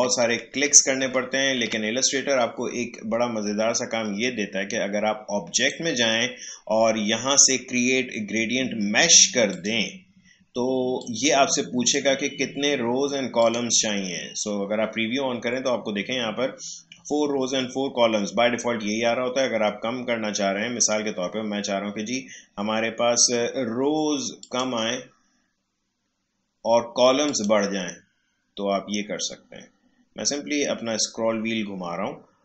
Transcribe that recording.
बहुत सारे क्लिक्स करने पड़ते हैं। लेकिन इलस्ट्रेटर आपको एक बड़ा मज़ेदार सा काम ये देता है कि अगर आप ऑब्जेक्ट में जाएं और यहाँ से क्रिएट ग्रेडियंट मैश कर दें तो ये आपसे पूछेगा कि कितने रोज एंड कॉलम्स चाहिए। सो अगर आप प्रीव्यू ऑन करें तो आपको देखें यहाँ पर 4 रोज एंड 4 कॉलम्स बाय डिफ़ॉल्ट यही आ रहा होता है। अगर आप कम करना चाह रहे हैं, मिसाल के तौर पे मैं चाह रहा हूँ कि जी हमारे पास रोज कम आए और कॉलम्स बढ़ जाएं, तो आप ये कर सकते हैं। मैं सिंपली अपना स्क्रॉल व्हील घुमा रहा हूँ